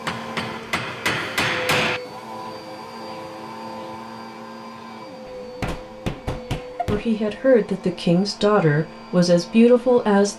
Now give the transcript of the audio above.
For he had heard that the king's daughter was as beautiful as